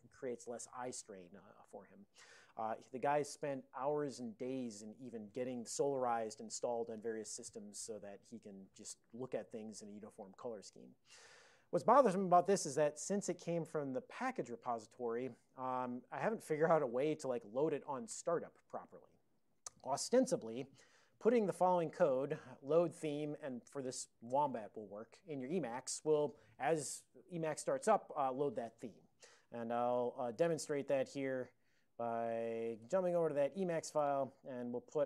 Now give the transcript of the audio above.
creates less eye strain for him. The guy spent hours and days in even getting Solarized installed on various systems so that he can just look at things in a uniform color scheme. What's bothersome about this is that since it came from the package repository, I haven't figured out a way to like load it on startup properly. Ostensibly, putting the following code, load theme, and for this Wombat will work, in your Emacs will, as Emacs starts up, load that theme. And I'll demonstrate that here by jumping over to that Emacs file, and we'll put